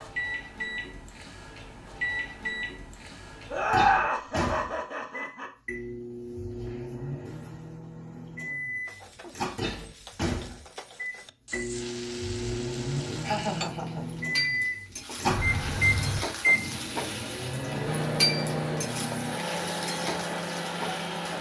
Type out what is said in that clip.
(no speech)